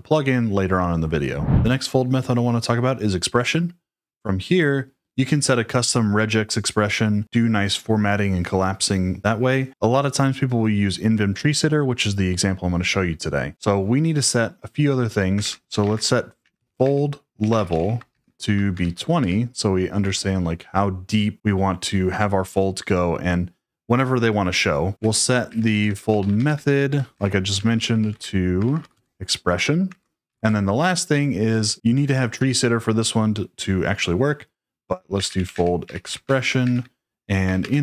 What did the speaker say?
plugin later on in the video. The next fold method I want to talk about is expression. From here, you can set a custom regex expression, do nice formatting and collapsing that way. A lot of times people will use NVim tree sitter, which is the example I'm going to show you today. So we need to set a few other things. So let's set fold level to be 20. So we understand like how deep we want to have our folds go and whenever they want to show. We'll set the fold method, like I just mentioned, to expression. And then the last thing is you need to have tree sitter for this one to actually work. But let's do fold expression, and in